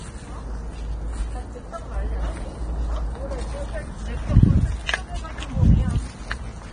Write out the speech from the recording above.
(no speech)